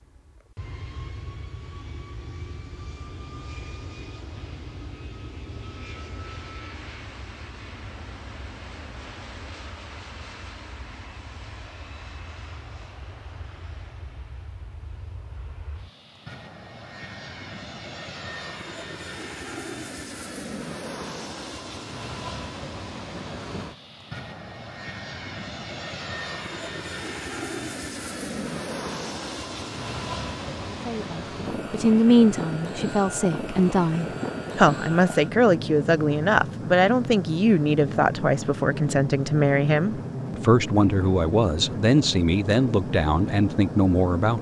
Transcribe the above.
But in the meantime, she fell sick and died. Oh, I must say Curlicue is ugly enough, but I don't think you need have thought twice before consenting to marry him. First wonder who I was, then see me, then look down and think no more about